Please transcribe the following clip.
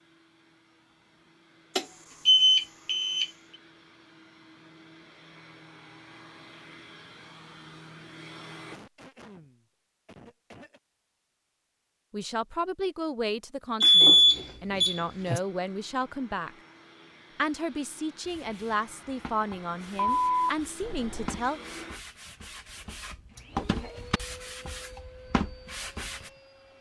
We shall probably go away to the continent, and I do not know when we shall come back. And her beseeching and lastly fawning on him, and seeming to tell...